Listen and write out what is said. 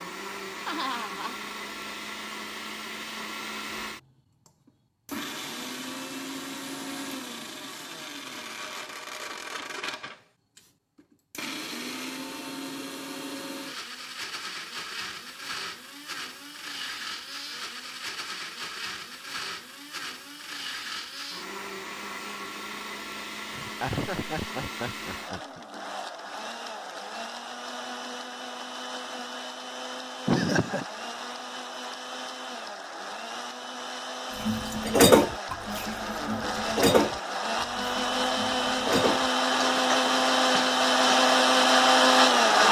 (no speech)